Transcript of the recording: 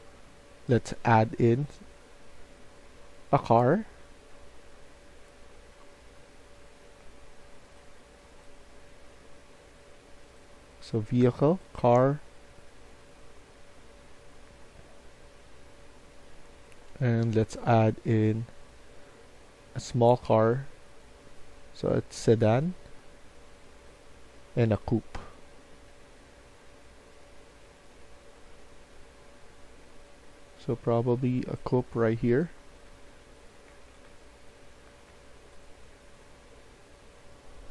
Let's add in a car. So vehicle, car, and let's add in a small car. So it's sedan and a coupe. So probably a coupe right here.